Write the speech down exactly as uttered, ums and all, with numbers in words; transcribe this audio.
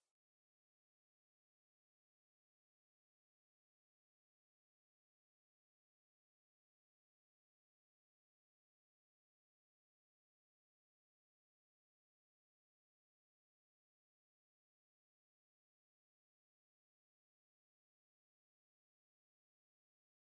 (no speech)